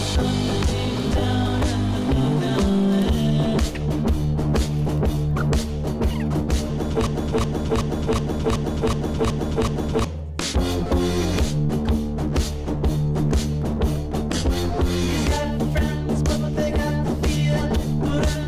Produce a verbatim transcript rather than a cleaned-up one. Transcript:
(no speech)